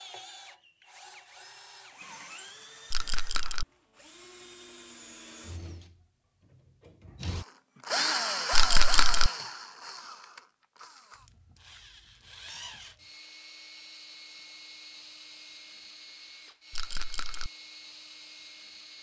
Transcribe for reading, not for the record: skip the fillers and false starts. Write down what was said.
(no speech)